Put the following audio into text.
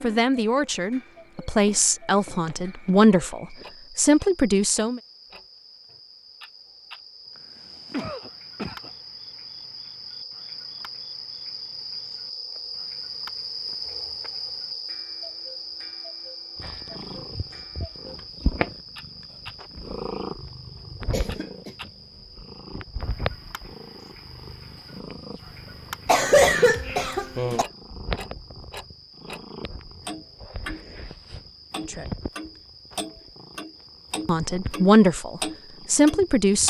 For them, the orchard, a place elf-haunted, wonderful, simply produced so many. Haunted, wonderful, simply produced